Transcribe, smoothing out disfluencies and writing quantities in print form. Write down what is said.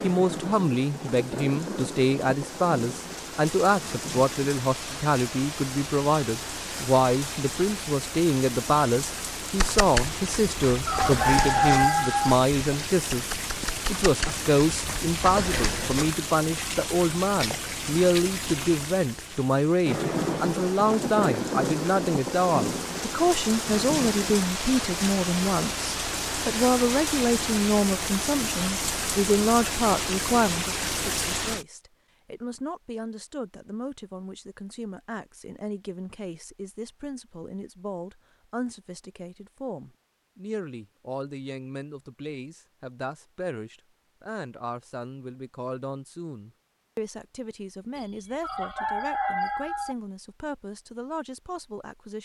He most humbly begged him to stay at his palace and to accept what little hospitality could be provided. While the prince was staying at the palace, he saw his sister, who greeted him with smiles and kisses. It was, of course, impossible for me to punish the old man, merely to give vent to my rage, and for a long time I did nothing at all. The caution has already been repeated more than once, that while the regulating norm of consumption is in large part the requirement of conspicuous waste, it must not be understood that the motive on which the consumer acts in any given case is this principle in its bald, unsophisticated form. Nearly all the young men of the place have thus perished, and our son will be called on soon. The various activities of men is therefore to direct them with great singleness of purpose to the largest possible acquisition